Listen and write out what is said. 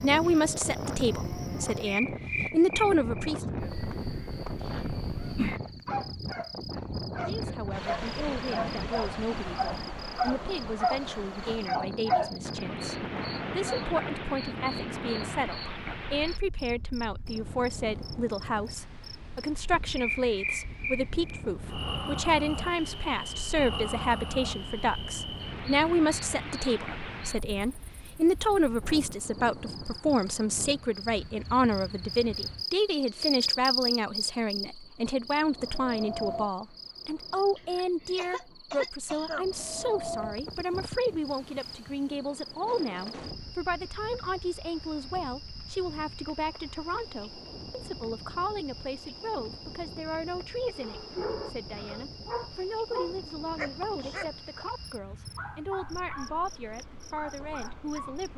"Now we must set the table," said Anne, in the tone of a priest. It is, however, an ill wind that blows nobody good, and the pig was eventually the gainer by Davy's mischance. This important point of ethics being settled, Anne prepared to mount the aforesaid little house, a construction of laths with a peaked roof, which had in times past served as a habitation for ducks. "Now we must set the table," said Anne, in the tone of a priestess about to perform some sacred rite in honor of a divinity. Davy had finished raveling out his herring net, and had wound the twine into a ball. "And oh, Anne, dear," wrote Priscilla, "I'm so sorry, but I'm afraid we won't get up to Green Gables at all now, for by the time Auntie's ankle is well, she will have to go back to Toronto." "The principle of calling a place a grove because there are no trees in it," said Diana, "for nobody lives along the road except the Copp girls, and old Martin Bothier at the farther end, who is a Liberal.